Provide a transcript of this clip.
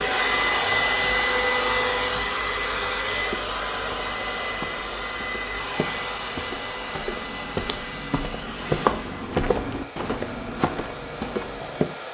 (no speech)